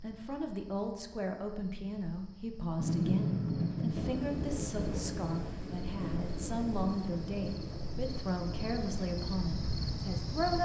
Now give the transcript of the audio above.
In front of the old square open piano he paused again, and fingered the silk scarf that had, at some long ago date, been thrown carelessly upon it, as "grown